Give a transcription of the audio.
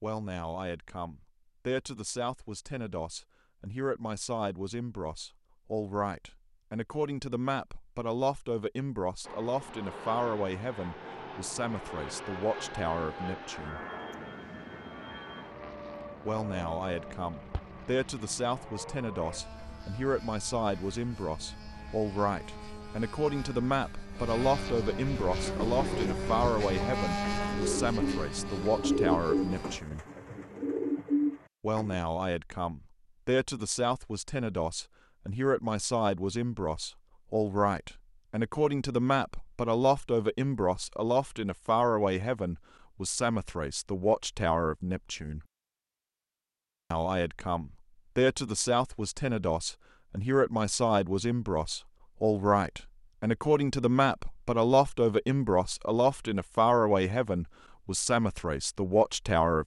Well, now I had come. There to the south was Tenedos, and here at my side was Imbros. All right, and according to the map, but aloft over Imbros, aloft in a faraway heaven, was Samothrace, the watchtower of Neptune. Well, now I had come. There to the south was Tenedos, and here at my side was Imbros. All right, and according to the map, but aloft over Imbros, aloft in a faraway heaven, was Samothrace, the watchtower of Neptune. Well, now I had come. There to the south was Tenedos, and here at my side was Imbros. All right, and according to the map, but aloft over Imbros, aloft in a faraway heaven, was Samothrace, the watchtower of Neptune. Now I had come. There to the south was Tenedos, and here at my side was Imbros. All right, and according to the map, but aloft over Imbros, aloft in a faraway heaven, was Samothrace, the watchtower of